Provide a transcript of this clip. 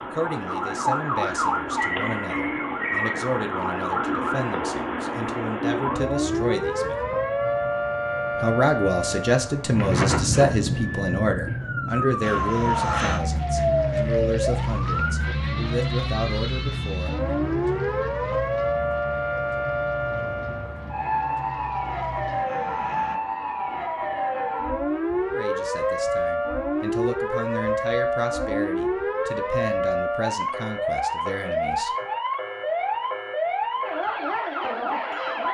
Accordingly, they sent ambassadors to one another, and exhorted one another to defend themselves, and to endeavor to destroy these men. How Raguel suggested to Moses to set his people in order, under their rulers of thousands, and rulers of hundreds, who lived without order before, at this time, and to look upon their entire prosperity, to depend on the present conquest of their enemies.